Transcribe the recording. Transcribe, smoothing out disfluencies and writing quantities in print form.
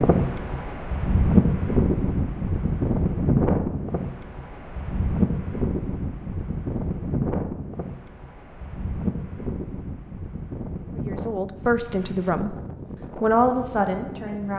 Years old, burst into the room, when all of a sudden, turning round,